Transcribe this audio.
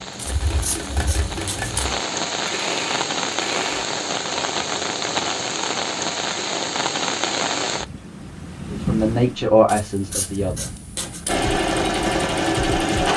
From the nature or essence of the other.